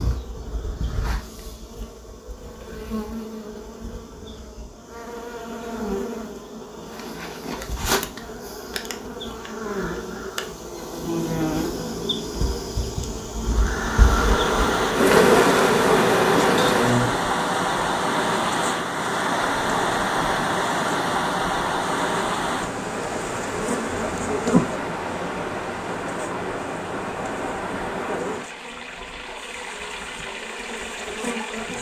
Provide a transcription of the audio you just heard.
(no speech)